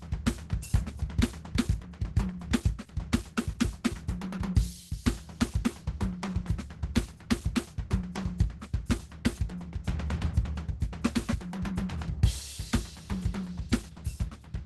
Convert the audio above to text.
(no speech)